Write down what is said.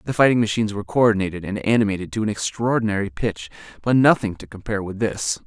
The fighting machines were coordinated and animated to an extraordinary pitch, but nothing to compare with this.